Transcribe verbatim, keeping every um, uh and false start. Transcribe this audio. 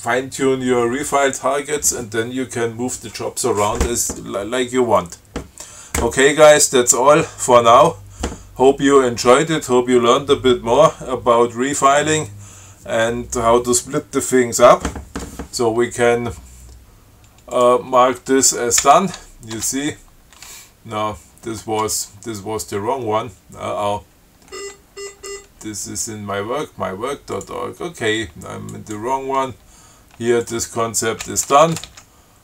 fine-tune your refile targets, and then you can move the jobs around as like you want. Okay guys, that's all for now. Hope you enjoyed it, hope you learned a bit more about refiling and how to split the things up. So we can uh, mark this as done. You see, no, this was this was the wrong one. Uh-oh. This is in my work, my work dot org. Okay, I'm in the wrong one. Here this concept is done.